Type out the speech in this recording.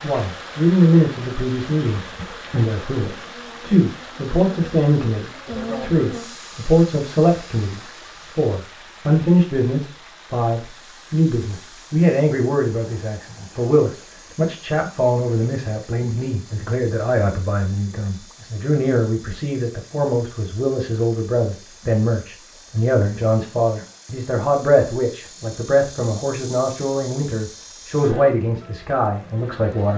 1. Reading the minutes of the previous meeting and their approval. 2. Reports of Standing Committee. 3. Reports of Select Committee. 4. Unfinished business. 5. New business. We had angry words about this accident, for Willis, much chap fallen over the mishap, blamed me and declared that I ought to buy him a new gun. As they drew nearer, we perceived that the foremost was Willis's older brother, Ben Murch, and the other, John's father. It is their hot breath which, like the breath from a horse's nostril in winter, shows white against the sky and looks like water